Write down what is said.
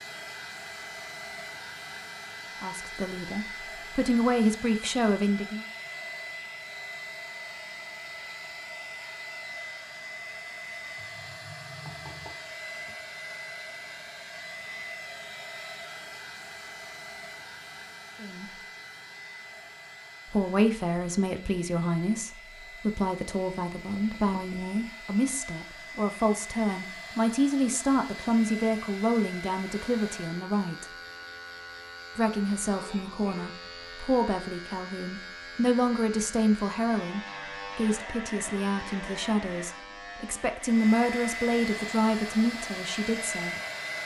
asked the leader, putting away his brief show of indignation. "Poor wayfarers, may it please your highness," replied the tall vagabond, bowing low. "A misstep, or a false turn, might easily start the clumsy vehicle rolling down the declivity on the right." Dragging herself from the corner, poor Beverly Calhoun, no longer a disdainful heroine, gazed piteously out into the shadows, expecting the murderous blade of the driver to meet her as she did so.